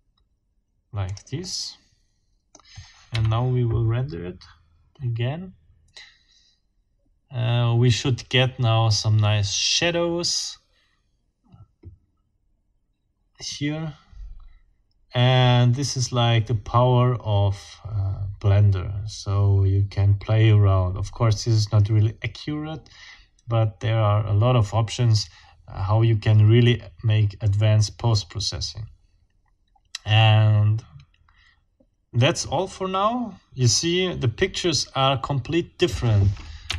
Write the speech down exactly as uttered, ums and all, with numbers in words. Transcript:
like this. And now we will render it again. Uh, we should get now some nice shadows here. And this is like the power of uh, Blender. So you can play around. Of course, this is not really accurate, but there are a lot of options uh, how you can really make advanced post-processing. And that's all for now. You see, the pictures are complete different.